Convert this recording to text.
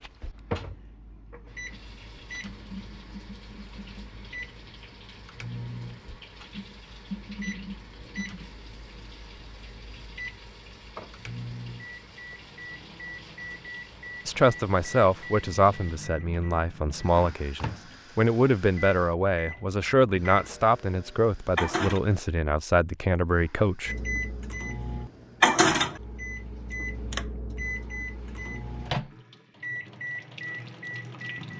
Trust of myself, which has often beset me in life on small occasions, when it would have been better away, was assuredly not stopped in its growth by this little incident outside the Canterbury coach.